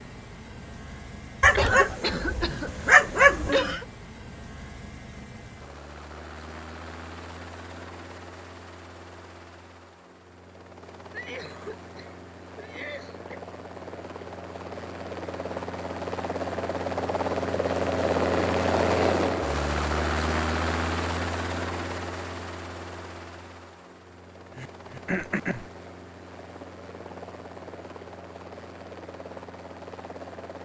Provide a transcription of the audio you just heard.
(no speech)